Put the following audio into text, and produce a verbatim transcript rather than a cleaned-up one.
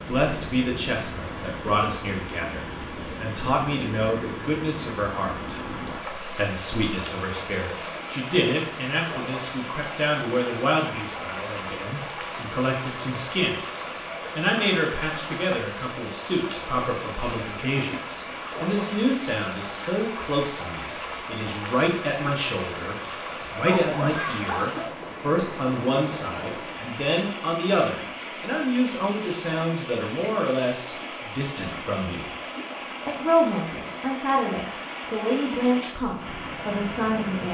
Blessed be the chestnut that brought us near together, and taught me to know the goodness of her heart, and the sweetness of her spirit. She did it, and after this we crept down to where the wild beast pile had been, and collected some skins. And I made her patch together a couple of suits proper for public occasions. And this new sound is so close to me. It is right at my shoulder, right at my ear, first on one side, and then on the other. And I'm used only to sounds that are more or less distant from me. At Roehampton, on Saturday, the Lady Blanche Pump of a son in